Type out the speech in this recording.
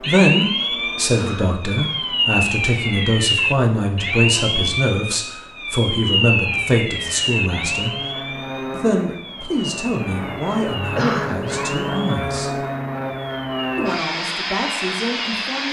"Then," said the doctor, after taking a dose of quinine to brace up his nerves, for he remembered the fate of the schoolmaster, "then please tell me why a man has 2 eyes." "Well, Mr. Bad Season informed